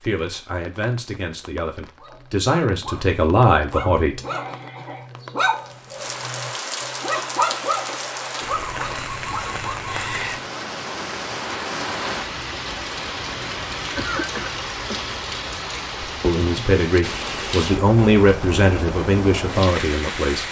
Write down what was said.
Fearless, I advanced against the elephant, desirous to take alive the haughty. In his pedigree, was the only representative of English authority in the place.